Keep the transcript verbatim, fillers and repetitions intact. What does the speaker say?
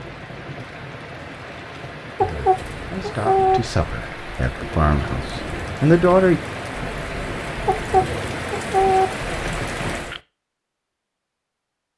I stopped to supper at the farmhouse, and the daughter